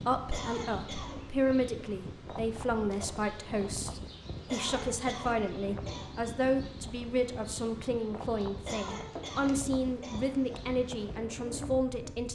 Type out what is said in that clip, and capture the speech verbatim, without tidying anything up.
Up and up, pyramidically, they flung their spiked hosts. He shook his head violently, as though to be rid of some clinging, clawing thing. Unseen, rhythmic energy, and transformed it into